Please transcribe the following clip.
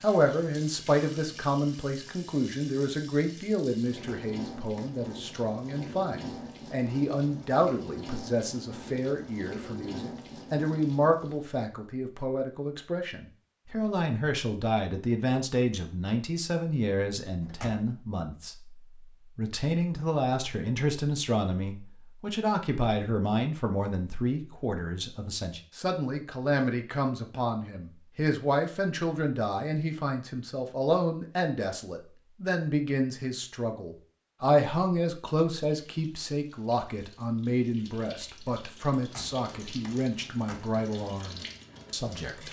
However, in spite of this commonplace conclusion, there is a great deal in Mr. Hay's poem that is strong and fine, and he undoubtedly possesses a fair ear for music and a remarkable faculty of poetical expression. Caroline Herschel died at the advanced age of 97 years and 10 months. Retaining to the last her interest in astronomy, which had occupied her mind for more than 3/4 of a century. Suddenly calamity comes upon him. His wife and children die, and he finds himself alone and desolate. Then begins his struggle. I hung as close as keepsake locket on maiden breast, but from its socket he wrenched my bridal arm. Subject: